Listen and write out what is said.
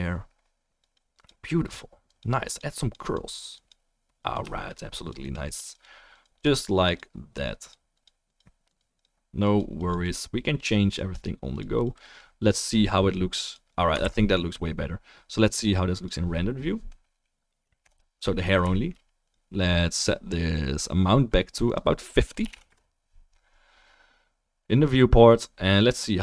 hair. Beautiful. Nice. Add some curls. Alright, absolutely nice. Just like that. No worries. We can change everything on the go. Let's see how it looks. Alright, I think that looks way better. So let's see how this looks in rendered view. So the hair only. Let's set this amount back to about 50 in the viewport, and let's see